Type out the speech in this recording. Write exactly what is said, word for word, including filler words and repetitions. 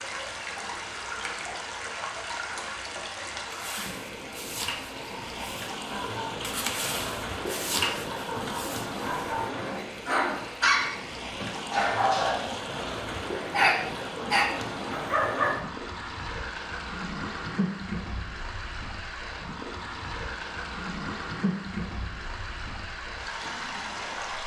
(no speech)